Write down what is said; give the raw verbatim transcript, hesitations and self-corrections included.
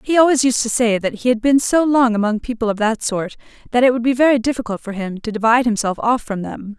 He always used to say that he had been so long among people of that sort that it would be very difficult for him to divide himself off from them.